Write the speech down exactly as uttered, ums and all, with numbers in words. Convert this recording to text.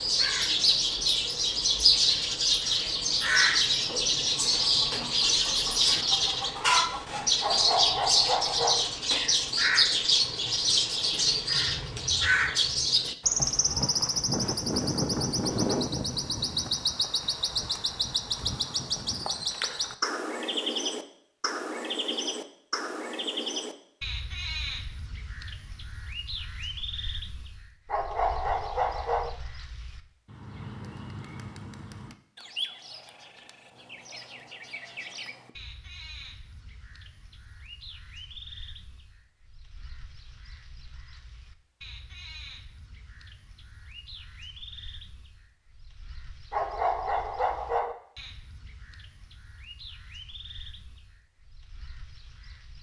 (no speech)